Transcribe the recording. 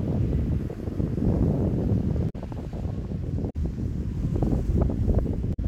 (no speech)